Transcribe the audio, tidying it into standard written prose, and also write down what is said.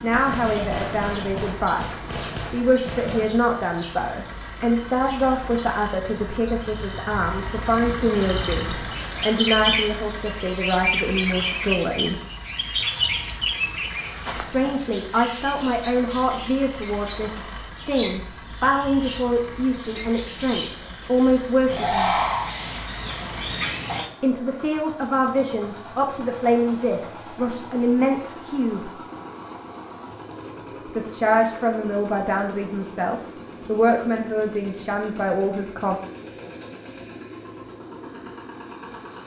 Now, however, it found a record fight. He wished that he had not done so, and started off with the other to the Pegasus's arm to find Samuel's bed, and deny to little Sissy the right of any more schooling. Strangely, I felt my own heart veer towards this, then, bowing before its beauty and its strength, almost worshipping. Into the field of our vision, up to the flaming disc, rushed an immense cube. Discharged from the mill by Bounderby himself, the workman who had been shunned by all his